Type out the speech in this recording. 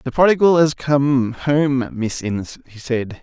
The prodigal has come home, Miss Innes, he said.